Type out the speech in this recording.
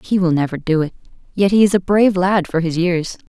He will never do it. Yet he is a brave lad for his years.